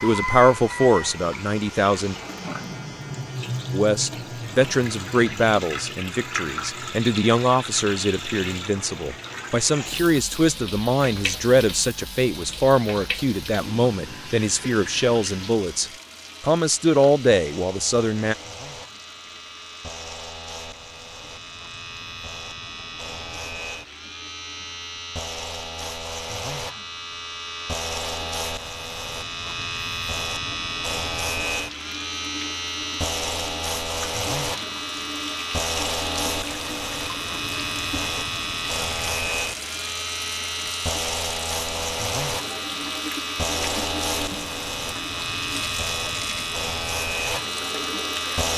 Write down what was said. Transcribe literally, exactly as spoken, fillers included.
It was a powerful force, about ninety thousand West, veterans of great battles and victories, and to the young officers it appeared invincible. By some curious twist of the mind, his dread of such a fate was far more acute at that moment than his fear of shells and bullets. Thomas stood all day while the southern man